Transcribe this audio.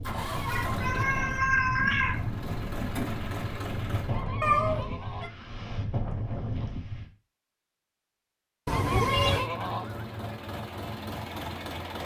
(no speech)